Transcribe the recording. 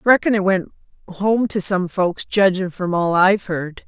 Reckon it went home to some folks, judging from all I've heard.